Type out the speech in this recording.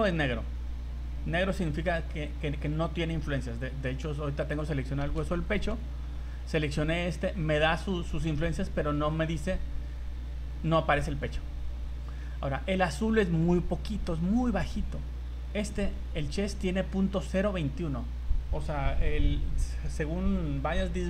es negro. Negro significa que no tiene influencias. De hecho, ahorita tengo seleccionado el hueso del pecho. Seleccioné este, me da sus influencias, pero no me dice, no aparece el pecho. Ahora, el azul es muy poquito, es muy bajito. El chest tiene .021. O sea, según Bias